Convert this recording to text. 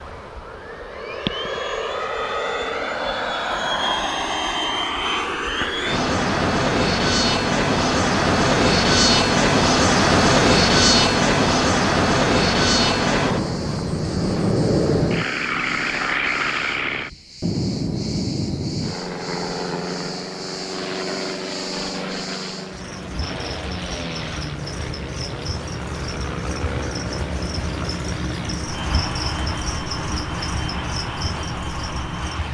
(no speech)